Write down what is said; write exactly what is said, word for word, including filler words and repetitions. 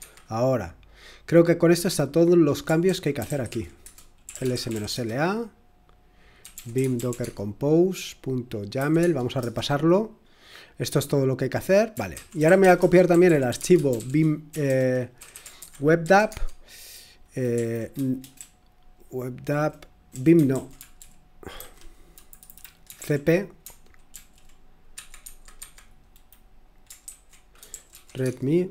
Ahora, creo que con esto está todos los cambios que hay que hacer aquí. ls-la, vim docker compose.yaml, vamos a repasarlo. Esto es todo lo que hay que hacer. Vale, y ahora me voy a copiar también el archivo vim eh, webdapp. Eh, webdapp, vim no. cp. readme.